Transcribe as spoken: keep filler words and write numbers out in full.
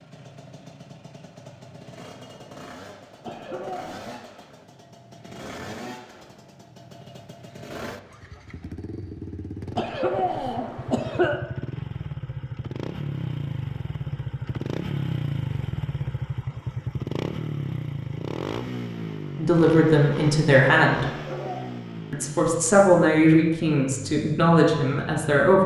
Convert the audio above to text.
Delivered them into their hand. It's forced several Nairi kings to acknowledge him as their overlord.